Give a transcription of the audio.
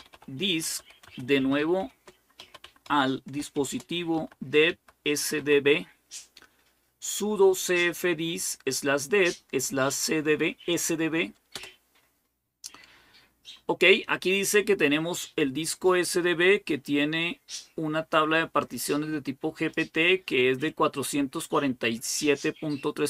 disk de nuevo al dispositivo dev sdb sudo cfdisk /dev/cdb sdb. Ok, aquí dice que tenemos el disco SDB que tiene una tabla de particiones de tipo GPT que es de 447.3